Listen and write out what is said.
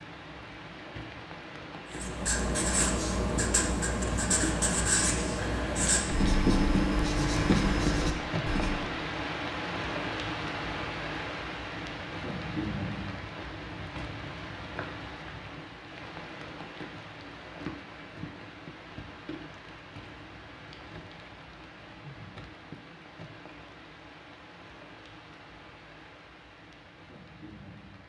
(no speech)